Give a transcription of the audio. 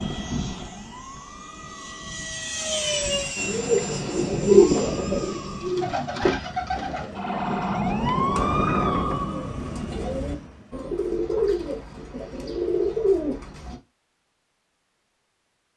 (no speech)